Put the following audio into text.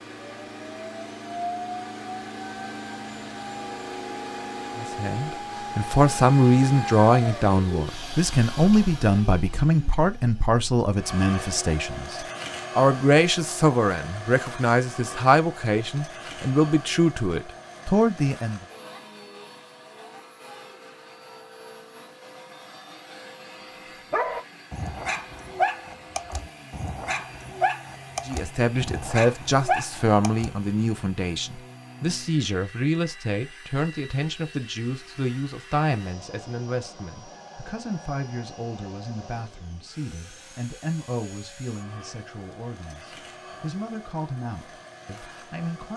And for some reason drawing it downward. This can only be done by becoming part and parcel of its manifestations. Our gracious sovereign recognizes this high vocation and will be true to it. Toward the end. Established itself just as firmly on the new foundation. This seizure of real estate turned the attention of the Jews to the use of diamonds as an investment. A cousin 5 years older was in the bathroom, seated, and M.O. was feeling his sexual organs. His mother called him out. "I'm inclined